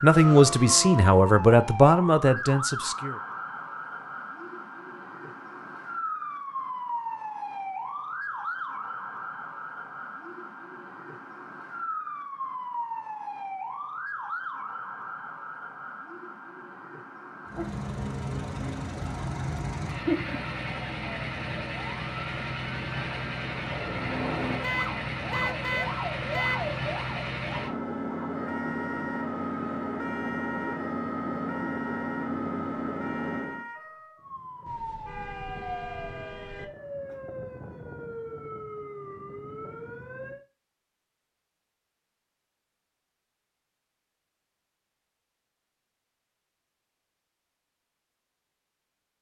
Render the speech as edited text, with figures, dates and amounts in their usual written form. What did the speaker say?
Nothing was to be seen, however, but at the bottom of that dense obscurity.